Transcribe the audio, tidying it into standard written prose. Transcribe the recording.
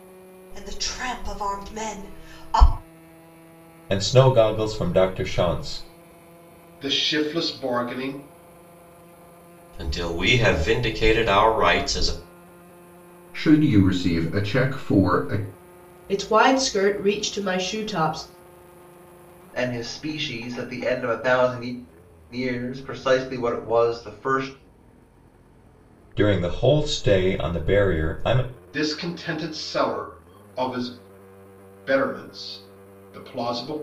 and the tramp of armed men up. And snow goggles from Dr. Shantz. The shiftless bargaining. Until we have vindicated our rights as a... Should you receive a check for a... Its wide skirt reached to my shoe tops. And his species at the end of 1,000 years, precisely what it was the first... During the whole stay on the barrier, I'm a discontented seller of his betterments, the plausible